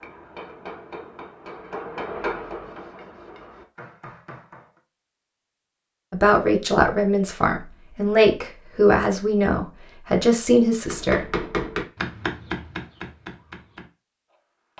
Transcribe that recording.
About Rachel at Redmond's farm, and Lake, who, as we know, had just seen his sister.